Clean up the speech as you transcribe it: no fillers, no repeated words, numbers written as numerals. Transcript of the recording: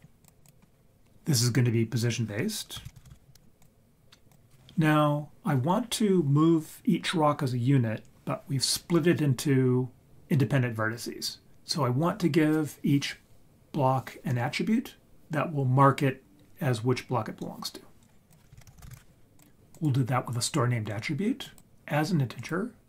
This is going to be position-based. Now, I want to move each rock as a unit, but we've split it into independent vertices. So I want to give each block an attribute that will mark it as which block it belongs to. We'll do that with a store named attribute as an integer,